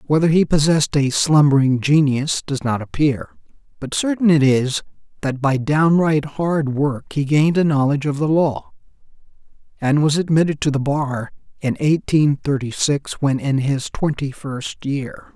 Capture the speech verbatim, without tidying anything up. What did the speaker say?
Whether he possessed a slumbering genius does not appear, but certain it is that by downright hard work he gained a knowledge of the law, and was admitted to the bar in eighteen thirty-six when in his twenty-first year.